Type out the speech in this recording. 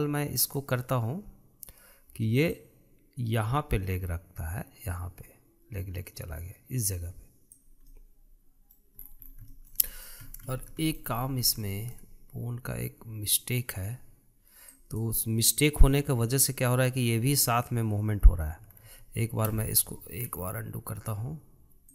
मैं इसको करता हूँ कि ये यहाँ पे लेग रखता है, यहाँ पे लेग लेके चला गया इस जगह पे। और एक काम इसमें फ़ोन का एक मिस्टेक है, तो उस मिस्टेक होने की वजह से क्या हो रहा है कि ये भी साथ में मूवमेंट हो रहा है। एक बार मैं इसको एक बार अंडू करता हूँ।